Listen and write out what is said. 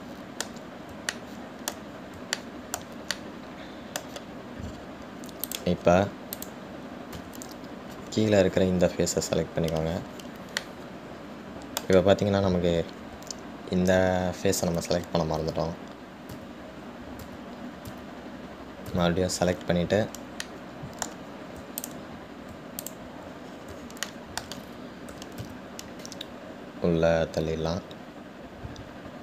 இப்போ கீழே இருக்கிற இந்த ஃபேஸை செலக்ட் பண்ணிக்கோங்க. இப்போ பார்த்திங்கன்னா நமக்கு இந்த ஃபேஸை நம்ம செலக்ட் பண்ண மறந்துட்டோம். மறுபடியும் செலக்ட் பண்ணிவிட்டு உள்ளே தள்ளிடலாம்.